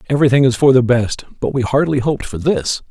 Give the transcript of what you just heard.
Everything is for the best, but we hardly hoped for this.